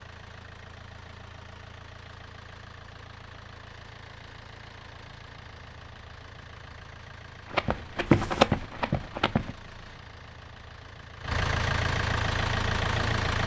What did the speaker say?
(no speech)